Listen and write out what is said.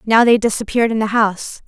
Now they disappeared in the house.